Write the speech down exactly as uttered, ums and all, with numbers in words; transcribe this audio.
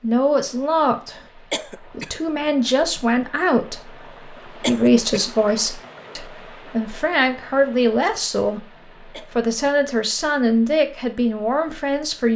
No, it's locked. The two men just went out. He raised his voice, and Frank hardly less so, for the senator's son and Dick had been warm friends for